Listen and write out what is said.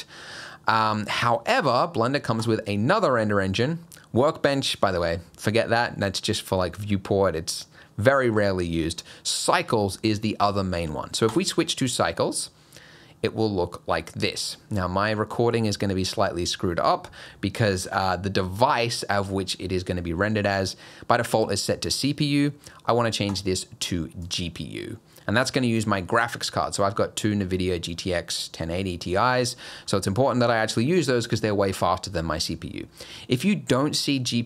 However, Blender comes with another render engine. Workbench, by the way, forget that. That's just for like viewport. It's very rarely used. Cycles is the other main one. So if we switch to Cycles, it will look like this. Now my recording is going to be slightly screwed up because the device of which it is going to be rendered as by default is set to CPU. I want to change this to GPU. And that's going to use my graphics card. So I've got 2 NVIDIA GTX 1080 Ti's. So it's important that I actually use those because they're way faster than my CPU. If you don't see GPU